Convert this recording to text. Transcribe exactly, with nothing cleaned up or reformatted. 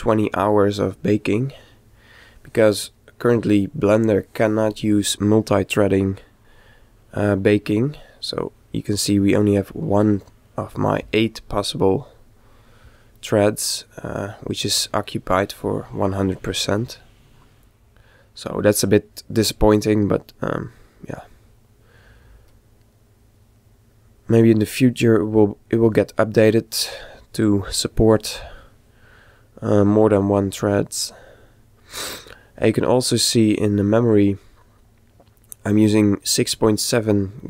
twenty hours of baking, because currently Blender cannot use multi-threading uh, baking. So you can see we only have one of my eight possible threads, uh, which is occupied for one hundred percent. So that's a bit disappointing, but um, yeah. Maybe in the future it will, it will get updated to support uh, more than one threads. And you can also see in the memory I'm using six point seven